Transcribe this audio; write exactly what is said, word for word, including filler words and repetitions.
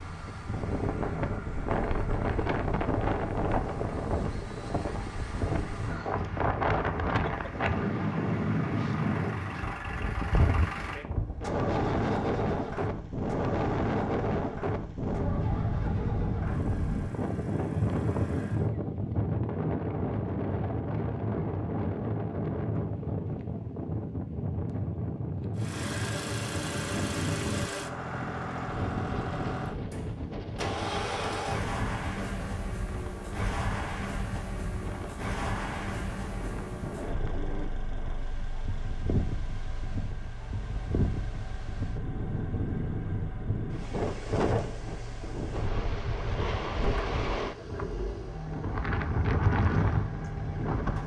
(no speech)